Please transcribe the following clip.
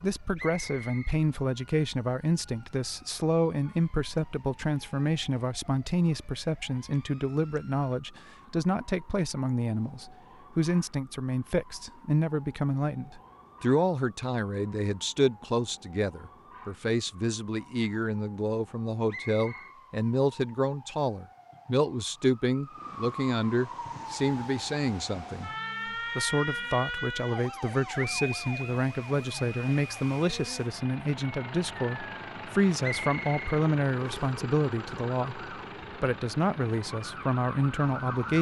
This progressive and painful education of our instinct, this slow and imperceptible transformation of our spontaneous perceptions into deliberate knowledge, does not take place among the animals, whose instincts remain fixed and never become enlightened. Through all her tirade, they had stood close together, her face visibly eager in the glow from the hotel, and Milt had grown taller. Milt was stooping, looking under, seemed to be saying something. The sort of thought which elevates the virtuous citizen to the rank of legislator and makes the malicious citizen an agent of discord frees us from all preliminary responsibility to the law, but it does not release us from our internal obligation